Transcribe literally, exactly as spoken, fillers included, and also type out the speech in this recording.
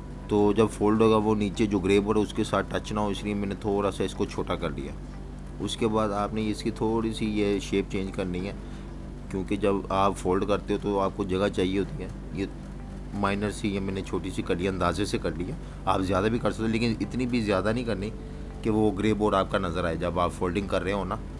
तो जब फोल्ड होगा वो नीचे जो ग्रे बोर्ड है उसके साथ टच ना हो, इसलिए मैंने थोड़ा सा इसको छोटा कर दिया। उसके बाद आपने इसकी थोड़ी सी ये शेप चेंज करनी है, क्योंकि जब आप फोल्ड करते हो तो आपको जगह चाहिए होती है। ये माइनर सी ये मैंने छोटी सी कर ली, अंदाजे से कर लिया। आप ज़्यादा भी कर सकते हो, लेकिन इतनी भी ज़्यादा नहीं करनी कि वो ग्रे बोर्ड आपका नज़र आए जब आप फोल्डिंग कर रहे हो ना,